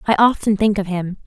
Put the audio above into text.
I often think of him.